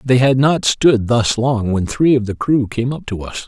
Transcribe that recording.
They had not stood thus long when 3 of the crew came up to us.